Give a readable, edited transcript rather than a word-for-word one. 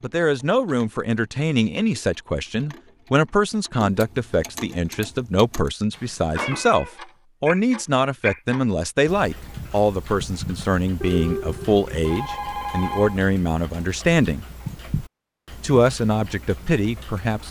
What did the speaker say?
But there is no room for entertaining any such question when a person's conduct affects the interest of no persons besides himself, or needs not affect them unless they like, all the persons concerning being of full age and the ordinary amount of understanding. To us, an object of pity, perhaps